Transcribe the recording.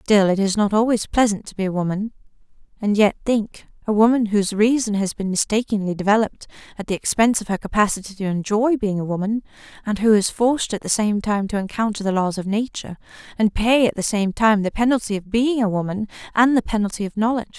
Still, it is not always pleasant to be a woman. And yet think, a woman whose reason has been mistakenly developed at the expense of her capacity to enjoy being a woman, and who is forced at the same time to encounter the laws of nature, and pay at the same time the penalty of being a woman and the penalty of knowledge.